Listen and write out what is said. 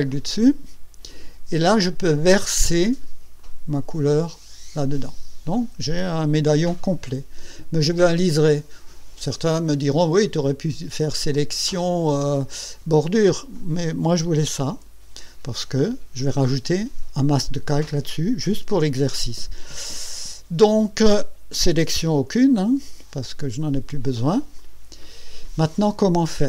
dessus. Et là, je peux verser ma couleur là-dedans. Donc, j'ai un médaillon complet. Mais je veux un liseré. Certains me diront, oui, tu aurais pu faire sélection bordure. Mais moi, je voulais ça. Parce que je vais rajouter un masque de calque là-dessus, juste pour l'exercice. Donc, sélection aucune, hein, parce que je n'en ai plus besoin. Maintenant, comment faire ?